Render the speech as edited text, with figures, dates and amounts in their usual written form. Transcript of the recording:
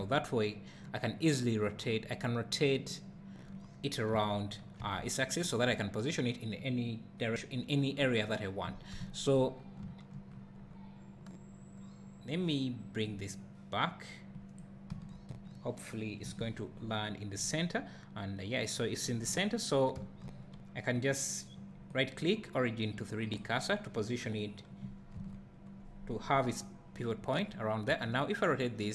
That way I can easily rotate. I can rotate it around its axis so that I can position it in any direction, in any area that I want. So let me bring this back. Hopefully it's going to land in the center, and yeah, so it's in the center. So I can just right click origin to 3D cursor to position it to have its pivot point around there. And now if I rotate this,